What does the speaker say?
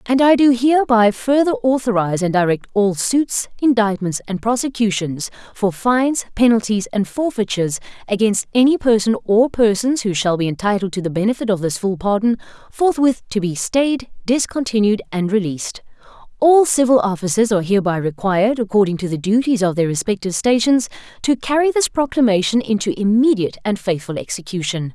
And I do hereby further authorize and direct all suits, indictments, and prosecutions for fines, penalties, and forfeitures against any person or persons who shall be entitled to the benefit of this full pardon forthwith to be stayed, discontinued, and released. All civil officers are hereby required, according to the duties of their respective stations, to carry this proclamation into immediate and faithful execution.